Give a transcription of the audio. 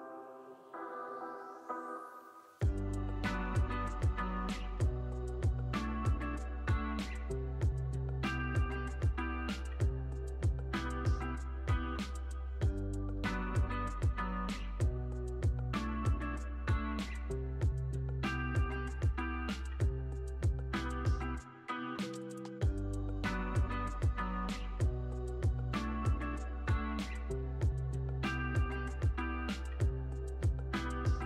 (no speech)